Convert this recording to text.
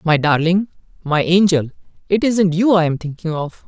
My darling, my angel, it isn't you I am thinking of.